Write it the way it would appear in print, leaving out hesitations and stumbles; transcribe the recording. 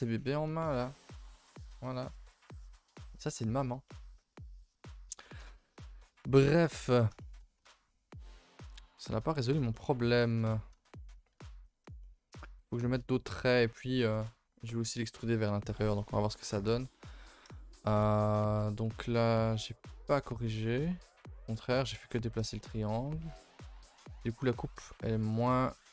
C'est bébé en main là. Voilà. Ça c'est une maman. Bref. Ça n'a pas résolu mon problème. Faut que je mette d'autres traits. Et puis je vais aussi l'extruder vers l'intérieur. Donc on va voir ce que ça donne. Donc là j'ai pas corrigé. Au contraire j'ai fait que déplacer le triangle. Du coup la coupe elle est moins